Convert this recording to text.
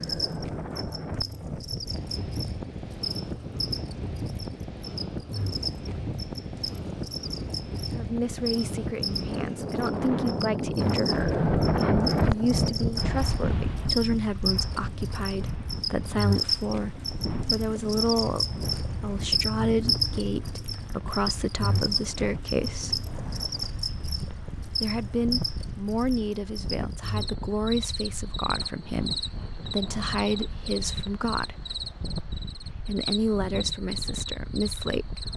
Miss Ray's secret in your hands. I don't think you'd like to injure her. And you used to be trustworthy. Children had once occupied that silent floor where there was a little balustraded gate across the top of the staircase. There had been more need of his veil to hide the glorious face of God from him than to hide his from God. And any letters from my sister, Miss Lake,